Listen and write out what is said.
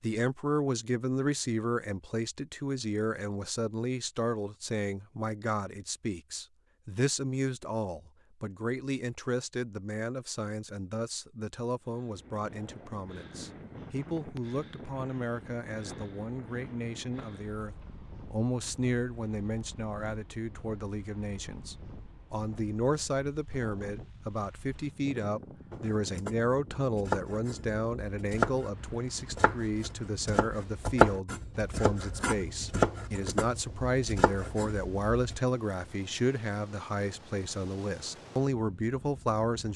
The emperor was given the receiver and placed it to his ear and was suddenly startled, saying, "My God, it speaks." This amused all, but greatly interested the man of science, and thus the telephone was brought into prominence. People who looked upon America as the one great nation of the earth almost sneered when they mentioned our attitude toward the League of Nations. On the north side of the pyramid, about 50 feet up, there is a narrow tunnel that runs down at an angle of 26 degrees to the center of the field that forms its base. It is not surprising, therefore, that wireless telegraphy should have the highest place on the list. Only were beautiful flowers and